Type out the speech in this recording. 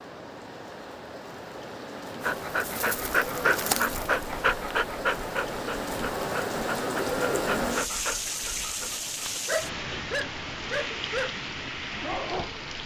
(no speech)